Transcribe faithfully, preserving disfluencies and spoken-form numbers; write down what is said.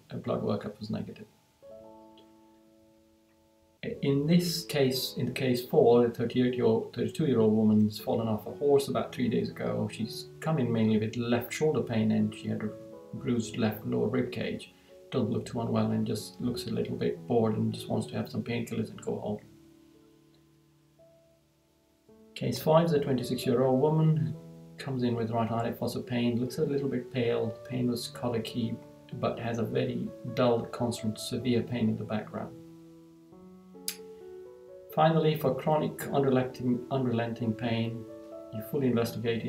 a blood workup was negative. In this case, in the case four, the thirty-two year old woman's fallen off a horse about three days ago. She's come in mainly with left shoulder pain and she had a bruised left lower rib cage. Doesn't look too unwell and just looks a little bit bored and just wants to have some painkillers and go home. Case five is a twenty-six year old woman, comes in with right eye fossa pain, looks a little bit pale, the pain was colicky, but has a very dull, constant, severe pain in the background. Finally, for chronic unrelenting, unrelenting pain, you fully investigate